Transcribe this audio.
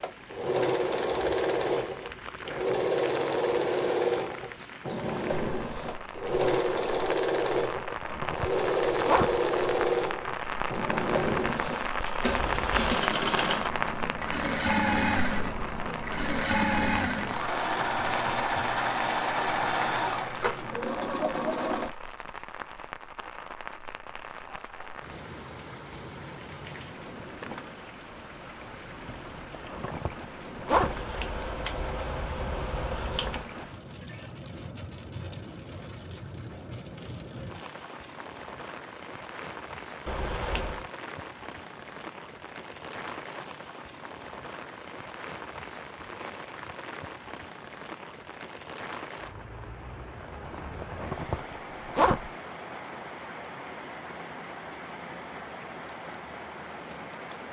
(no speech)